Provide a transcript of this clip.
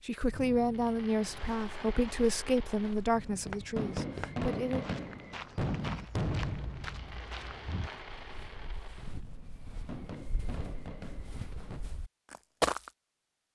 She quickly ran down the nearest path, hoping to escape them in the darkness of the trees, but it had...